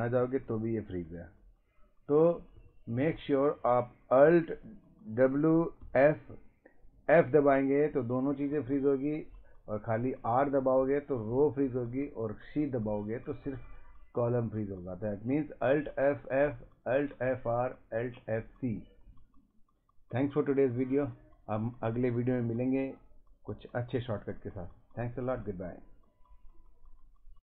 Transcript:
आ जाओगे तो भी ये फ्रीज है। तो मेक श्योर आप Alt F दबाएंगे तो दोनों चीज़ें फ्रीज होगी, और खाली R दबाओगे तो रो फ्रीज होगी, और C दबाओगे तो सिर्फ कॉलम फ्रीज होगा। That means Alt F, Alt FR, Alt FC। Thanks for today's video. हम अगले वीडियो में मिलेंगे कुछ अच्छे शॉर्टकट के साथ। Thanks a lot, good bye.